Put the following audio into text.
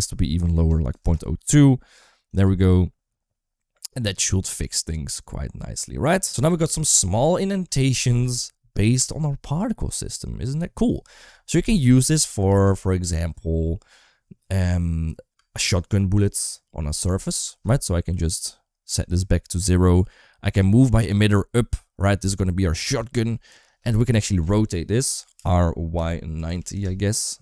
to be even lower, like 0.02. There we go. And that should fix things quite nicely, right? So now we got some small indentations based on our particle system. Isn't that cool? So you can use this for example, shotgun bullets on a surface, right? So I can just set this back to 0. I can move my emitter up, right? This is going to be our shotgun. And we can actually rotate this, R, Y, and 90, I guess.